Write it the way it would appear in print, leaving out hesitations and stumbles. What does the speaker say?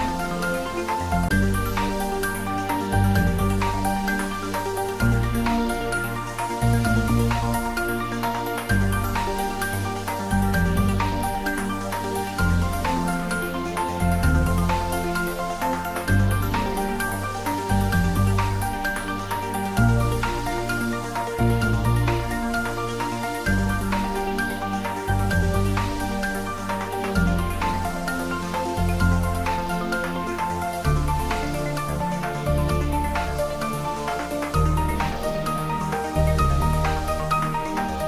(no speech)